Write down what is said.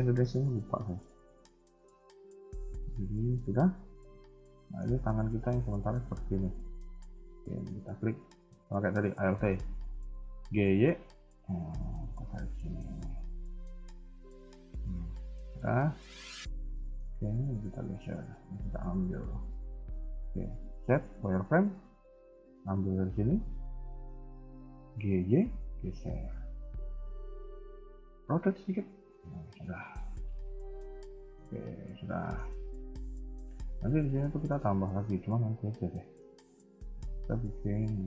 Indonesia lupa saya. Jadi ini sudah. Nah ini tangan kita yang sementara seperti ini. Oke, kita klik pakai tadi Alt GY. Kita tarik sini. Oke, kita geser, kita ambil. Oke, set wireframe, ambil dari sini. GY, geser. Rotate sedikit. Sudah. Oke, sudah. Nanti di sini tuh kita tambah lagi, cuma nanti aja deh. Kita bikin